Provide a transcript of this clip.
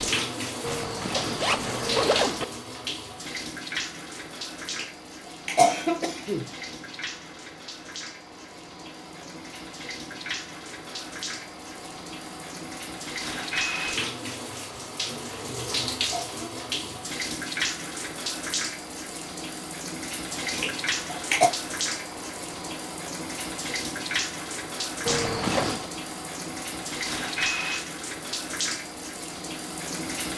(no speech)